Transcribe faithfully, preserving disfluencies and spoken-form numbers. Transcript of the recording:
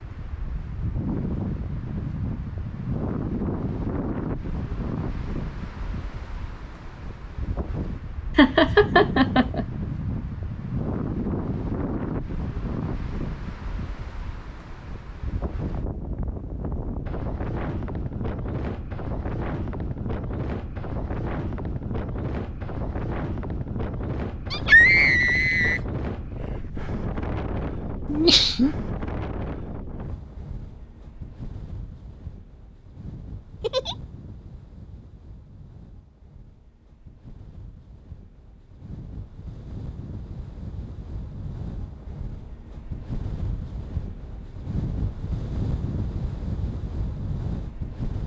(no speech)